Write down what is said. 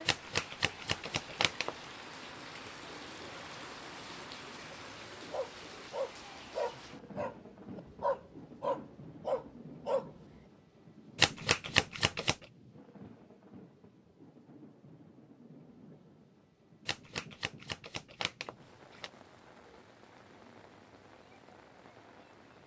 (no speech)